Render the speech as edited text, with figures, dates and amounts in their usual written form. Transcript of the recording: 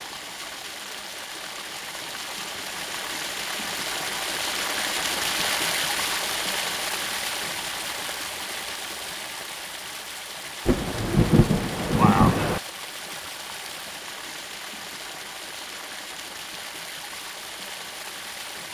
(no speech)